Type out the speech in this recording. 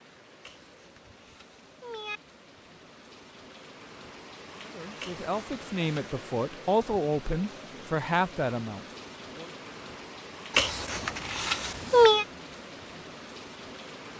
With Alfred's name at the foot, also open for half that amount.